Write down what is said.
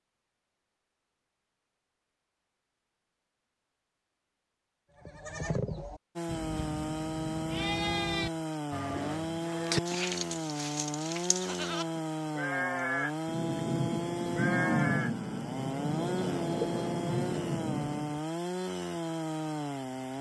(no speech)